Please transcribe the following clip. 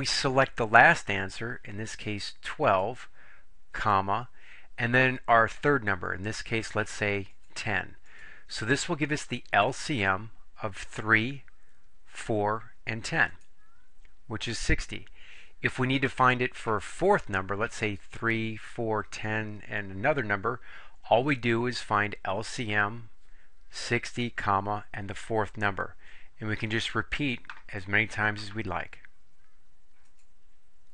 We select the last answer, in this case 12, comma, and then our third number, in this case let's say 10. So this will give us the LCM of 3, 4, and 10, which is 60. If we need to find it for a fourth number, let's say 3, 4, 10, and another number, all we do is find LCM, 60, comma, and the fourth number. And we can just repeat as many times as we'd like.